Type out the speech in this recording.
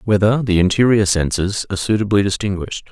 Whether the interior sensors are suitably distinguished.